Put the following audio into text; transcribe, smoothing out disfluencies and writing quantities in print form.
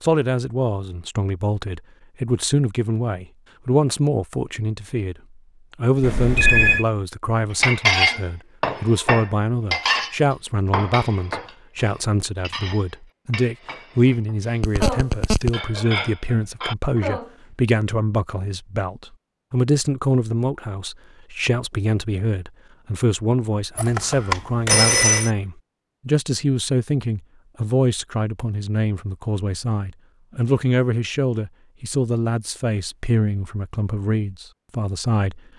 Solid as it was, and strongly bolted, it would soon have given way, but once more fortune interfered. Over the thunderstorm of blows the cry of a sentinel was heard. It was followed by another. Shouts ran along the battlements. Shouts answered out of the wood. And Dick, who even in his angriest temper still preserved the appearance of composure, began to unbuckle his belt. From a distant corner of the moat house, shouts began to be heard, and first one voice and then several crying aloud upon a name. Just as he was so thinking, a voice cried upon his name from the causeway side, and looking over his shoulder, he saw the lad's face peering from a clump of reeds farther side,